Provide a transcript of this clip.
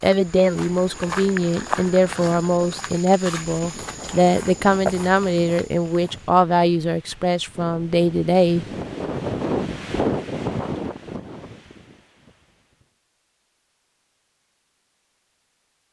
evidently most convenient and therefore are most inevitable, that the common denominator in which all values are expressed from day to day.